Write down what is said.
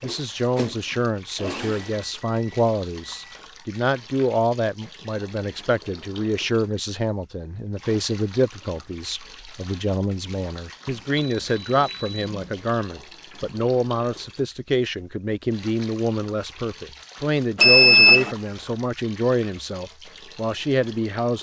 Mrs. Jones' assurance as to her guest's fine qualities did not do all that might have been expected to reassure Mrs. Hamilton in the face of the difficulties of the gentleman's manner. His greenness had dropped from him like a garment, but no amount of sophistication could make him deem the woman less perfect. Plain that Joe was away from them so much enjoying himself, while she had to be housed